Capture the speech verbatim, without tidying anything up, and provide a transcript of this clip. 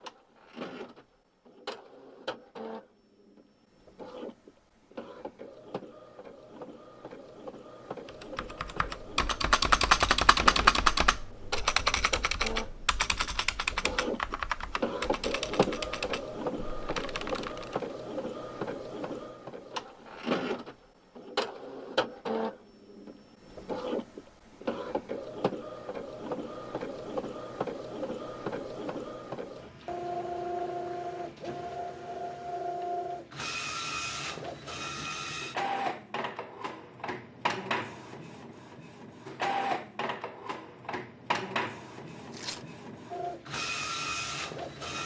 (no speech)